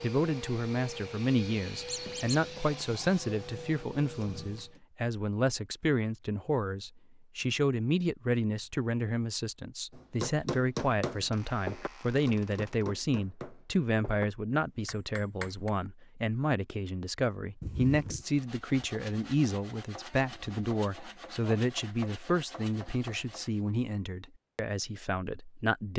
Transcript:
devoted to her master for many years, and not quite so sensitive to fearful influences as when less experienced in horrors, she showed immediate readiness to render him assistance. They sat very quiet for some time, for they knew that if they were seen, 2 vampires would not be so terrible as 1, and might occasion discovery. He next seated the creature at an easel with its back to the door, so that it should be the first thing the painter should see when he entered, as he found it, not